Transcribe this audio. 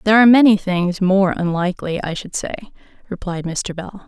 "There are many things more unlikely, I should say," replied Mr. Bell.